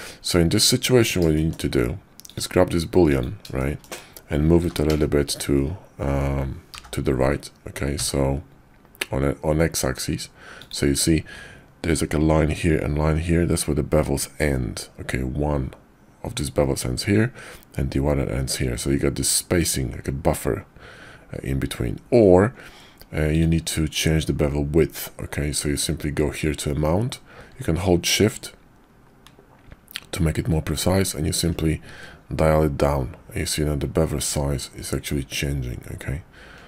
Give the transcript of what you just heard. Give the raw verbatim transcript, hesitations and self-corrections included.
So in this situation, what you need to do is grab this boolean, right, and move it a little bit to um, to the right. Okay, so on a, on x-axis. So you see there's like a line here and line here. That's where the bevels end. Okay, one of these bevels ends here, and the one that ends here. So you got this spacing, like a buffer uh, in between. Or uh, you need to change the bevel width. Okay, so you simply go here to amount. You can hold shift to make it more precise, and you simply dial it down. And you see now the bevel size is actually changing. Okay,